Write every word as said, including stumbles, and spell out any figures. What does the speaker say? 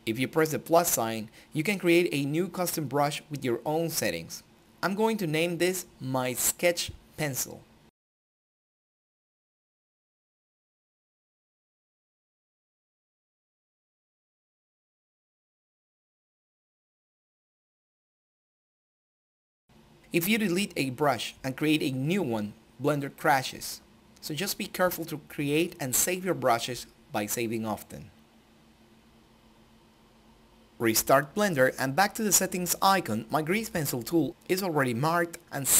If you press the plus sign, you can create a new custom brush with your own settings. I'm going to name this my sketch pencil. If you delete a brush and create a new one, Blender crashes. So just be careful to create and save your brushes by saving often. Restart Blender and back to the settings icon, my grease pencil tool is already marked and